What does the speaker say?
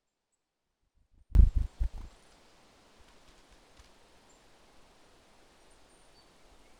(no speech)